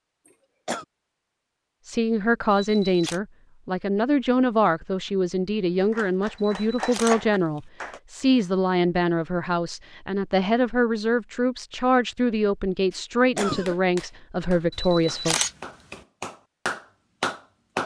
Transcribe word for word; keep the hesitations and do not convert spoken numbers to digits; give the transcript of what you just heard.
Seeing her cause in danger, like another Joan of Arc, though she was indeed a younger and much more beautiful girl general, seized the lion banner of her house, and at the head of her reserve troops charged through the open gate straight into the ranks of her victorious foe.